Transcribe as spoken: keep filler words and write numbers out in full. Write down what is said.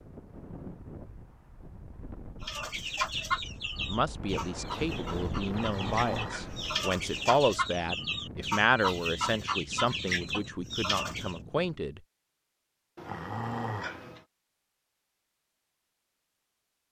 must be at least capable of being known by us, whence it follows that, if matter were essentially something with which we could not become acquainted,